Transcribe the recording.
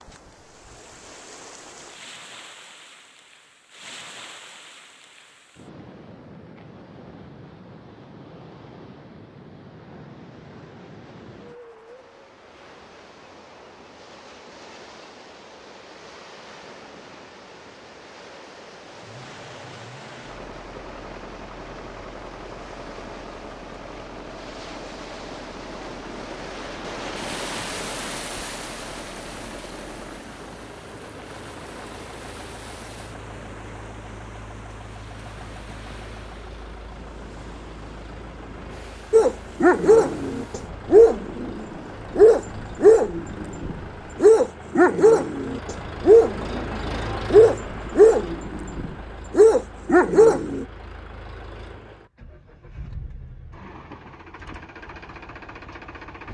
(no speech)